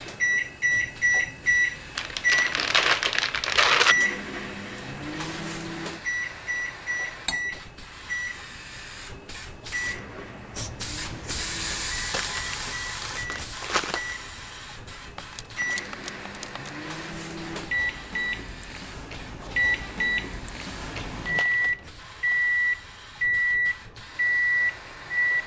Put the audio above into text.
(no speech)